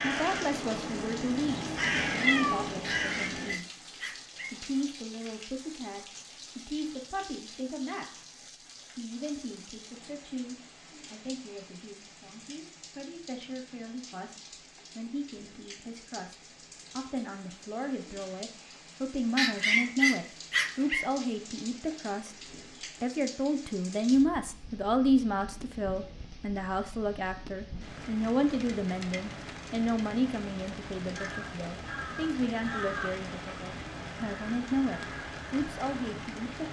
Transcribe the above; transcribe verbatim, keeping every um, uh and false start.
Thoughtless was the word to read. Only Thoughtless doesn't read. He teased the little pussycat. He teased the puppy. Think of that. He even teased his sister too. I think he was a huge donkey. Freddy Fisher fairly fussed when he came to eat his crust. Often on the floor he'd throw it, hoping Mother wouldn't know it. Oops all hate to eat the crust. If you're told to, then you must. With all these mouths to fill, and the house to look after, and no one to do the mending, and no money coming in to pay the butcher's bill, things began to look very difficult. I wouldn't know it. Oops all hate to eat the